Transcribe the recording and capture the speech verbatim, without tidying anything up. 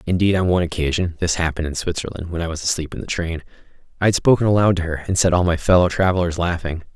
Indeed, on one occasion, this happened in Switzerland when I was asleep in the train, I had spoken aloud to her and set all my fellow travelers laughing.